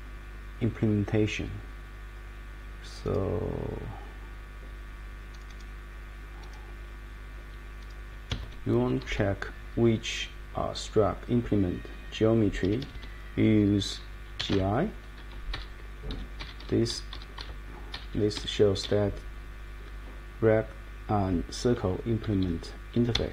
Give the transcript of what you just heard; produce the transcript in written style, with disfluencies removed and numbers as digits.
implementation. So you want to check which struct implement geometry. You use GI. This shows that circle implement interface.